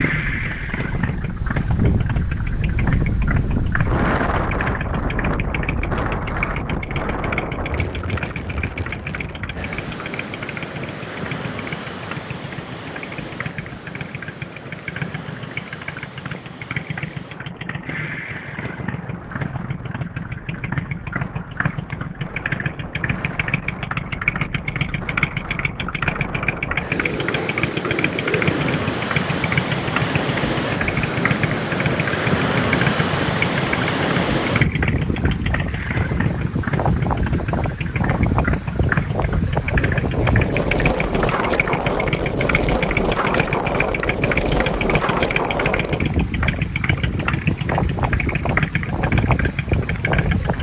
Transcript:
(no speech)